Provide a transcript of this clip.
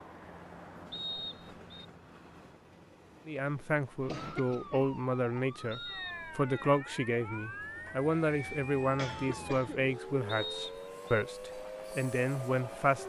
I'm thankful to old Mother Nature for the cloak she gave me. I wonder if every one of these 12 eggs will hatch first, and then when fast